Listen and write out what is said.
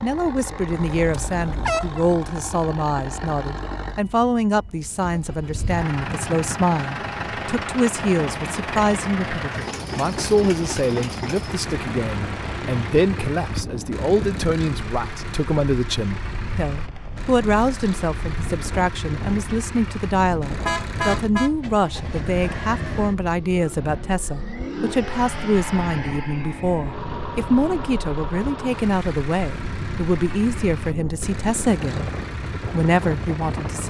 Nello whispered in the ear of Sandro, who rolled his solemn eyes, nodded, and following up these signs of understanding with a slow smile, took to his heels with surprising rapidity. Mark saw his assailant lift the stick again, and then collapse as the old Etonian's right took him under the chin. Hill, who had roused himself from his abstraction and was listening to the dialogue, felt a new rush of the vague, half-formed ideas about Tessa, which had passed through his mind the evening before. If Monna Ghita were really taken out of the way, it would be easier for him to see Tessa again, whenever he wanted to see